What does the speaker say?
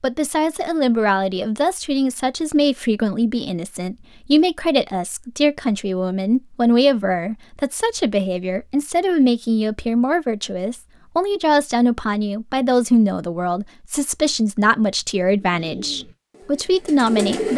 But besides the illiberality of thus treating such as may frequently be innocent, you may credit us, dear countrywomen, when we aver that such a behavior, instead of making you appear more virtuous, only draws down upon you, by those who know the world, suspicions not much to your advantage, which we denominate